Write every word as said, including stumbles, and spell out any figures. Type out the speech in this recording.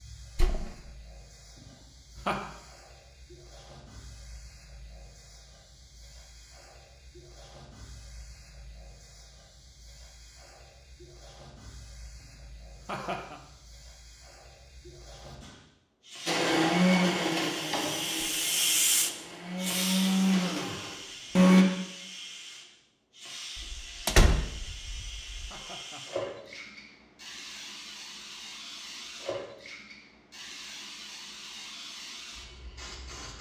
Ha! Ha ha ha!